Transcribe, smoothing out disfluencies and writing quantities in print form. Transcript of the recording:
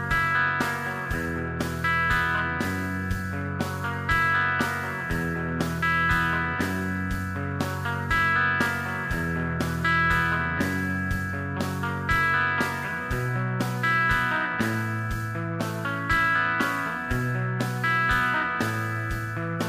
(no speech)